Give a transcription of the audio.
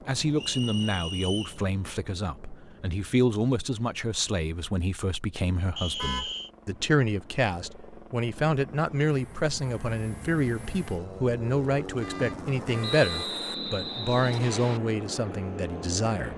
As he looks in them now, the old flame flickers up, and he feels almost as much her slave as when he first became her husband. The tyranny of caste, when he found it not merely pressing upon an inferior people who had no right to expect anything better, but barring his own way to something that he desired.